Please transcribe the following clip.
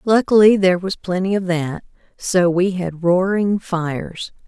Luckily, there was plenty of that, so we had roaring fires.